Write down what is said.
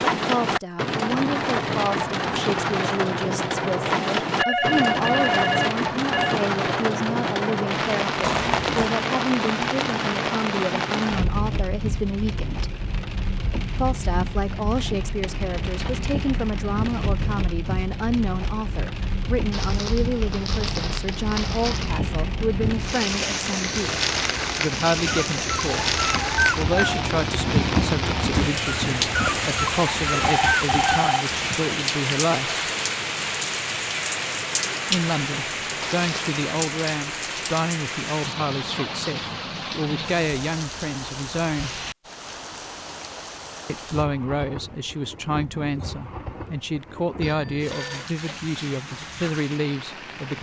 Falstaff, a wonderful Falstaff, Shakespeare's eulogists will say, of whom all of us one cannot say that he is not a living character, or that having been taken from the comedy of an unknown author, it has been weakened. Falstaff, like all Shakespeare's characters, was taken from a drama or comedy by an unknown author, written on a really living person, Sir John Oldcastle, who had been the friend of some Duke. She could hardly get him to talk. Although she tried to speak on subjects that would interest him at the cost of an effort every time which she thought would be her last. In London, going through the old round, dining with the old Harley Street set, or with gayer young friends of his own, it blowing rose as she was trying to answer, and she had caught the idea of the vivid beauty of the feathery leaves of the